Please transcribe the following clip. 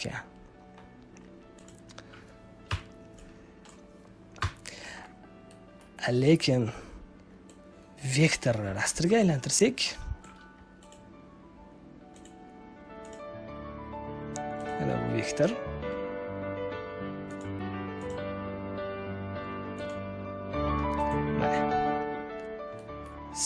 Okay. Lekin vektorni rastrga aylantirsak, mana bu vektor